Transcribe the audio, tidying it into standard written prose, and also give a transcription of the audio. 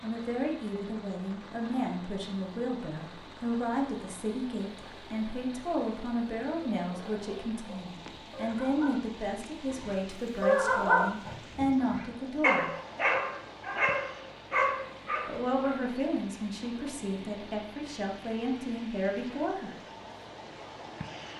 On the very eve of the wedding, a man pushing a wheelbarrow arrived at the city gate and paid toll upon a barrel of nails which it contained, and then made the best of his way to the bride's dwelling and knocked at the door. But what were her feelings when she perceived that every shelf lay empty and bare before her?